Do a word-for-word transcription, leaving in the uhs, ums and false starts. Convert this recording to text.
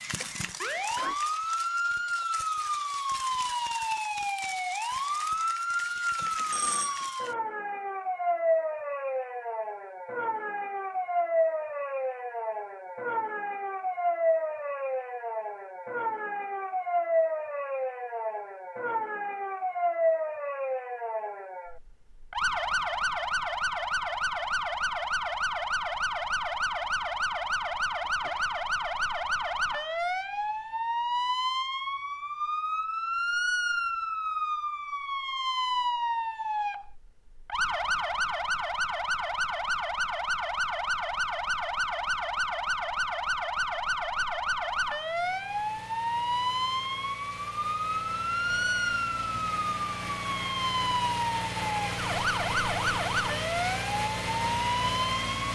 (no speech)